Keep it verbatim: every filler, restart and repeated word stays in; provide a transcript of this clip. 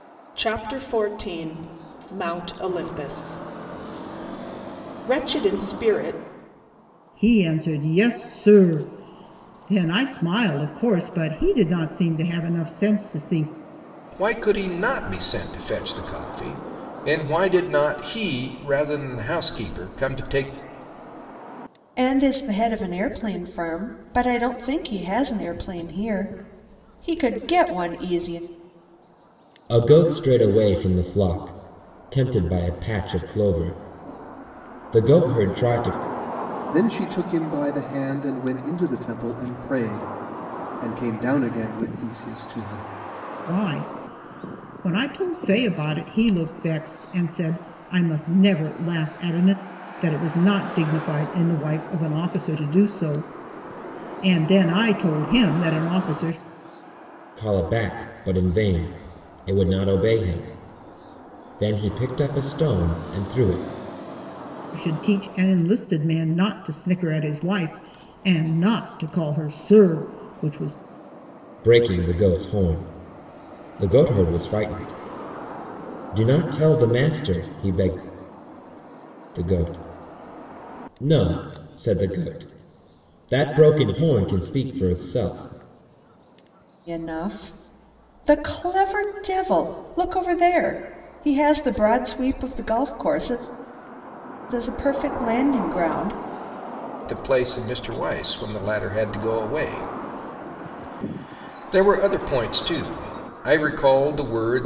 Chapter fourteen. Mount Olympus. Wretched in spirit, he answered, "Yes, sir." Then I smiled, of course, but he did not seem to have enough sense to see. Why could he not be sent to fetch the coffee? And why did not he, rather than the housekeeper, come to take... And is the head of an airplane firm, but I don't think he has an airplane here. He could get one easy. A goat strayed away from the flock, tempted by a patch of clover. The goatherd tried to... Then she took him by the hand and went into the temple and prayed, and came down again with Theseus to her. Why? When I told Fay about it, he looked vexed and said I must never laugh at it, that it was not dignified in the wife of an officer to do so. And then I told him that an officer... Call it back, but in vain. It would not obey him. Then he picked up a stone and threw it. Should teach an enlisted man not to snicker at his wife, and not to call her sir, which was breaking the goat's horn. The goatherd was frightened. Do not tell the master, he begged the goat. No, said the goat. That broken horn can speak for itself. Enough. The clever devil! Look over there. He has the broad sweep of the golf course as a perfect landing ground. The place of Mister Weiss when the latter had to go away. There were other points, too. I recalled the words